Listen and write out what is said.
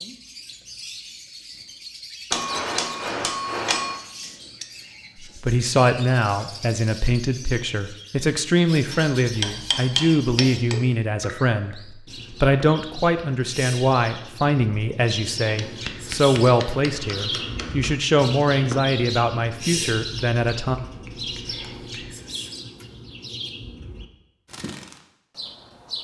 But he saw it now as in a painted picture. It's extremely friendly of you. I do believe you mean it as a friend. But I don't quite understand why, finding me, as you say, so well placed here, you should show more anxiety about my future than at a time.